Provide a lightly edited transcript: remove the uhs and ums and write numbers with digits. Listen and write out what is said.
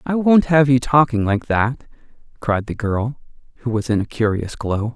"I won't have you talking like that," cried the girl, who was in a curious glow.